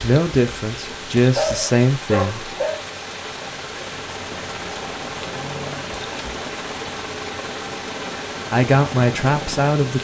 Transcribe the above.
No difference, just the same thing. I got my traps out of the